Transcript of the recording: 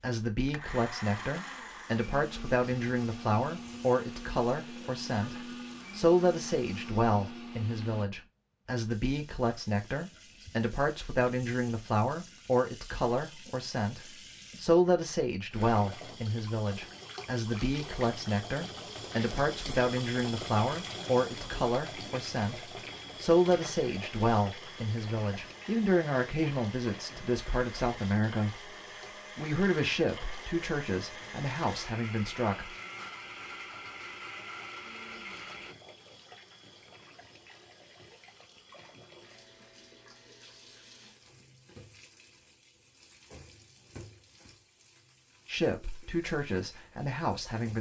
as the bee collects nectar and departs without injuring the flower, or its color or scent, so let a sage dwell in his village. As the bee collects nectar and departs without injuring the flower, or its color or scent, so let a sage dwell in his village. As the bee collects nectar and departs without injuring the flower, or its color or scent, so let a sage dwell in his village. Even during our occasional visits to this part of South America, we heard of a ship, 2 churches, and a house having been struck. Ship, 2 churches, and a house having been